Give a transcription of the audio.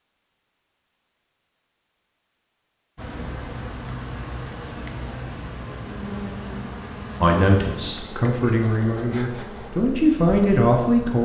I notice. Comforting reminder. Don't you find it awfully cold?